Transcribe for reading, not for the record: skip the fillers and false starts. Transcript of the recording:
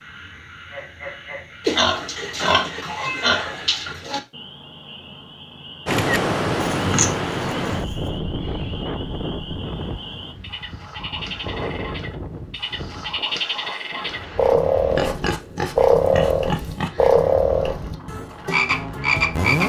(no speech)